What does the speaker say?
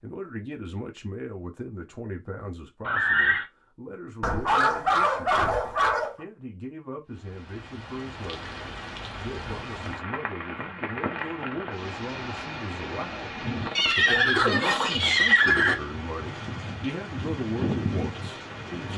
In order to get as much mail within the 20 pounds as possible, letters were written on yet he gave up his ambition for his mother. Bill promised his mother that he would never go to war as long as she was alive. But that is unless he something to earn money, he had to go to work at once.